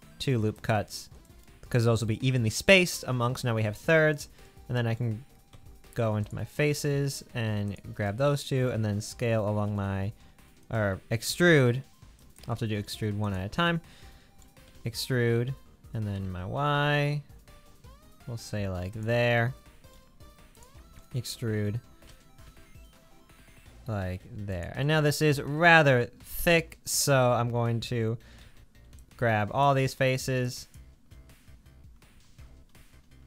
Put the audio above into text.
2 loop cuts, because those will be evenly spaced amongst, now we have thirds, and then I can go into my faces and grab those 2 and then scale along my, or extrude. I'll have to do extrude one at a time. Extrude, and then my Y, we'll say like there. Extrude, like there. And now this is rather thick, so I'm going to grab all these faces